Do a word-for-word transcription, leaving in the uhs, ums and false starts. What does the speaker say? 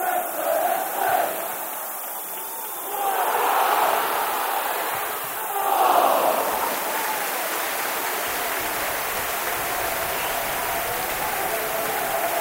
(no speech)